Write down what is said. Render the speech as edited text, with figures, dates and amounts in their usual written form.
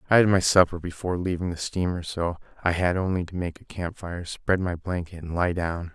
I had my supper before leaving the steamer, so I had only to make a campfire, spread my blanket, and lie down.